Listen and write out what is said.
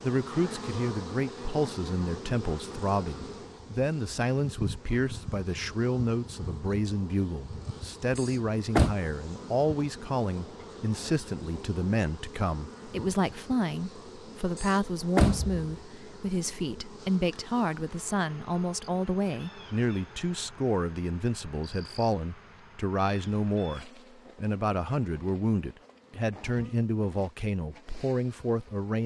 The recruits could hear the great pulses in their temples throbbing. Then the silence was pierced by the shrill notes of a brazen bugle, steadily rising higher and always calling insistently to the men to come. It was like flying, for the path was worn smooth with his feet and baked hard with the sun almost all the way. Nearly 200 of the Invincibles had fallen to rise no more, and about 100 were wounded, had turned into a volcano, pouring forth a rain